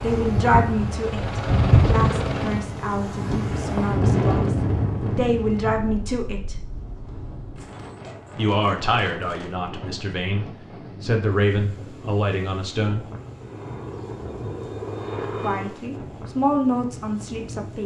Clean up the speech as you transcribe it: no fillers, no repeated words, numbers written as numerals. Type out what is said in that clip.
They will drive me to it. Last burst out of deep sonorous voice. They will drive me to it. You are tired, are you not, Mr. Vane? Said the raven, alighting on a stone. Quietly, small notes on slips of paper.